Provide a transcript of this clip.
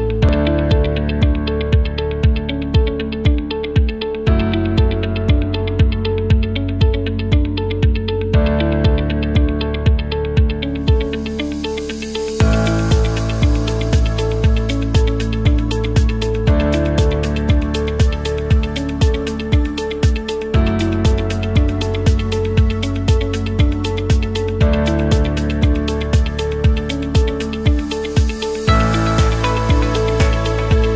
(no speech)